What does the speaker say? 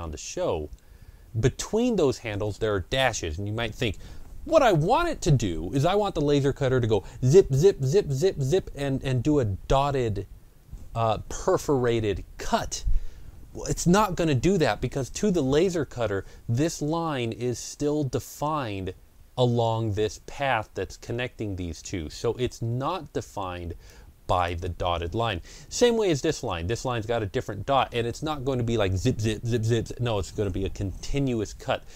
on the show, between those handles there are dashes, and you might think, what I want it to do is I want the laser cutter to go zip, zip, zip, zip, zip, and do a dotted, perforated cut. Well, it's not going to do that, because to the laser cutter, this line is still defined along this path that's connecting these two. So it's not defined by the dotted line. Same way as this line. This line's got a different dot, and it's not going to be like zip, zip, zip, zip. No, it's going to be a continuous cut.